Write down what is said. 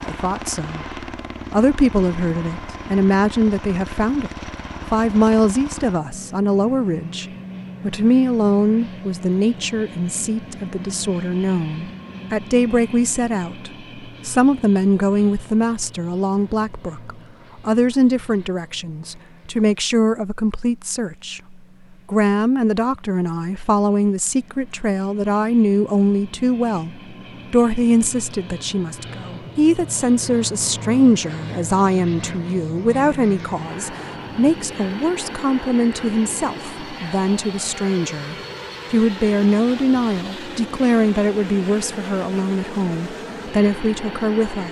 I thought so. Other people have heard of it and imagined that they have found it, 5 miles east of us on a lower ridge, where to me alone was the nature and seat of the disorder known. At daybreak we set out, some of the men going with the master along Blackbrook, others in different directions, to make sure of a complete search. Graham and the doctor and I following the secret trail that I knew only too well. Dorothy insisted that she must go. He that censures a stranger, as I am to you, without any cause, makes a worse compliment to himself than to the stranger. He would bear no denial, declaring that it would be worse for her alone at home than if we took her with us.